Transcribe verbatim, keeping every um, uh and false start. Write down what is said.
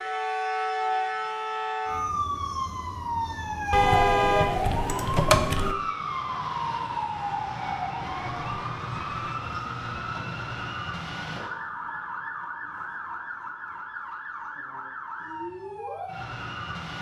(no speech)